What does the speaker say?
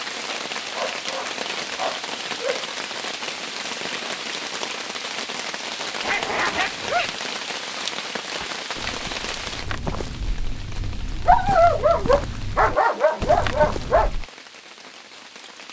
(no speech)